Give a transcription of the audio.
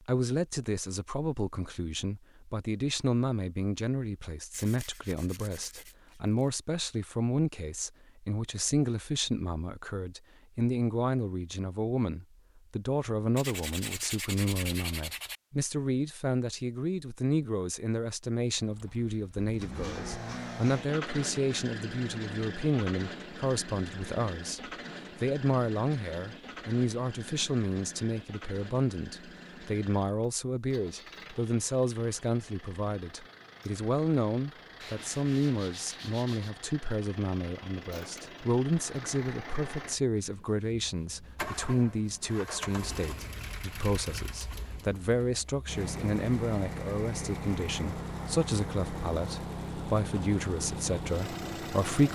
I was led to this as a probable conclusion by the additional mammae being generally placed symmetrically on the breast, and more especially from one case in which a single efficient mamma occurred in the inguinal region of a woman, the daughter of another woman with supernumerary mammae. Mr. Reid found that he agreed with the Negroes in their estimation of the beauty of the native girls, and that their appreciation of the beauty of European women corresponded with ours. They admire long hair and use artificial means to make it appear abundant. They admire also a beard, though themselves very scantily provided. It is well known that some lemurs normally have 2 pairs of mammae on the breast. Rodents exhibit a perfect series of gradations between these 2 extreme states of processes, that various structures in an embryonic or arrested condition, such as a cleft palate, bifid uterus, etc., are frequent